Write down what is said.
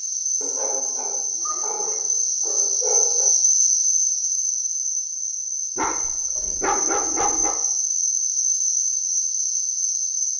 (no speech)